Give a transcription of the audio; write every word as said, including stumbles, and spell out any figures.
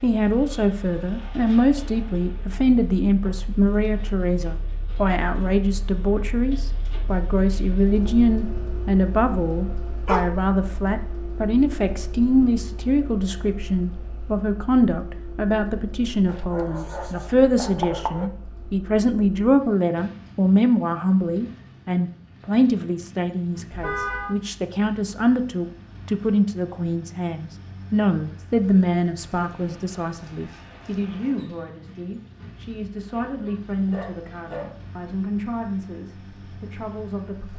He had also further, and most deeply, offended the Empress Maria Theresa by outrageous debaucheries, by gross irreligion, and above all, by a rather flat but in effect stingingly satirical description of her conduct about the partition of Poland. A further suggestion, he presently drew up a letter or memoir humbly and plaintively stating his case, which the Countess undertook to put into the Queen's hands. "No," said the man of sparklers decisively, "it is you who are deceived. She is decidedly friendly to the Cardinal. By some contrivances, the troubles of the